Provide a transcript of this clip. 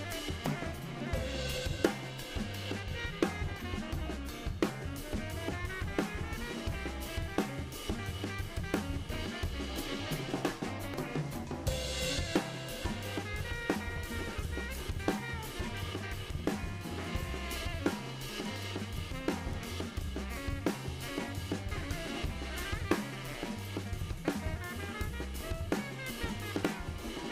(no speech)